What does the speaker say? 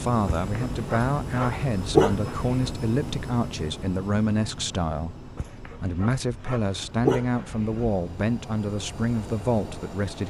Farther, we have to bow our heads under corniced elliptic arches in the Romanesque style, and massive pillars standing out from the wall bent under the spring of the vault that rested